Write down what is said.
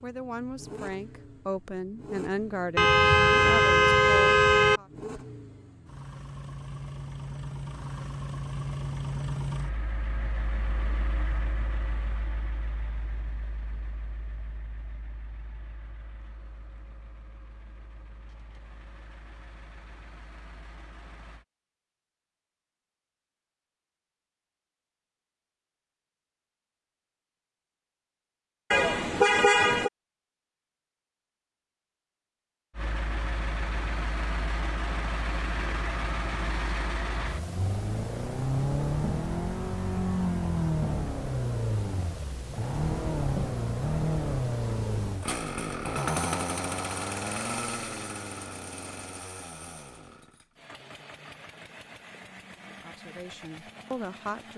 Where the one was frank, open, and unguarded, the other was cold and hold a hot